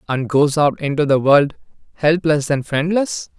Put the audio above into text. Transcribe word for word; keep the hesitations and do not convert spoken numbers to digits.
and goes out into the world helpless and friendless?